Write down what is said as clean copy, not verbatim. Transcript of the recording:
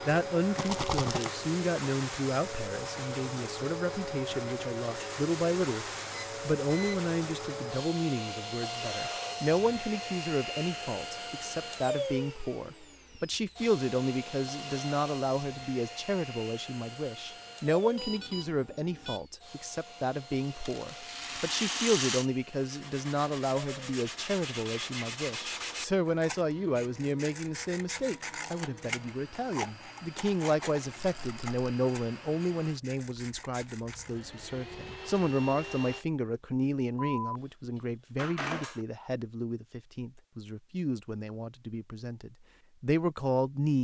That uncouth blunder soon got known throughout Paris and gave me a sort of reputation which I lost little by little, but only when I understood the double meanings of words better. No one can accuse her of any fault, except that of being poor, but she feels it only because it does not allow her to be as charitable as she might wish. No one can accuse her of any fault, except that of being poor, but she feels it only because it does not allow her to be as charitable as she might wish. Sir, when I saw you, I was near making the same mistake. I would have betted you were Italian. The king likewise affected to know a nobleman only when his name was inscribed amongst those who served him. Someone remarked on my finger a cornelian ring on which was engraved very beautifully the head of Louis XV. Was refused when they wanted to be presented. They were called Ni